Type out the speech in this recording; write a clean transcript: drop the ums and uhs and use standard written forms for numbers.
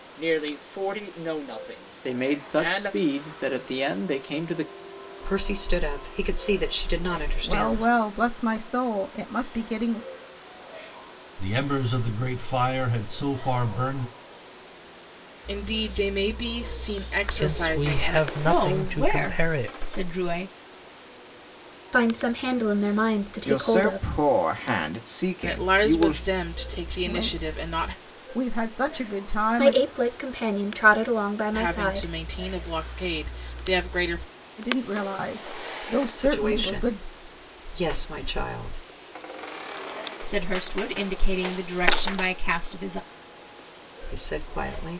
nearly 40 know-nothings. They made such speed that at the end they came to the... Percy stood up. He could see that she did not understand. Well, bless my soul. It must be getting... The embers of the great fire had so far burned... Indeed, they may be seen exercising... Since we have nothing to compare it, said Drouet. Find some handle in their minds to take hold of. You're so poor hand at seeking. It lies with them to take the initiative and not... We've had such a good time. My ape-like companion trotted along by my side. Having to maintain a blockade, they have greater... I didn't realize. Those certainly were good... Yes, my child, said Hurstwood, indicating the direction by a cast of his eye. He said quietly,